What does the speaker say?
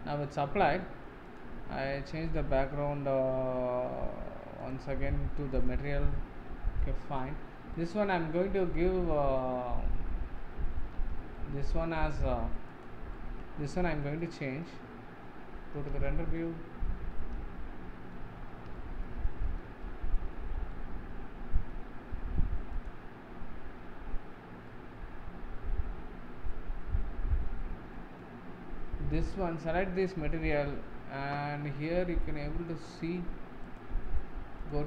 Now it's applied. I change the background once again to the material. Okay, fine. This one I'm going to give this one as this one I'm going to change. Go to the render view. This one, select this material, and here you can able to see, go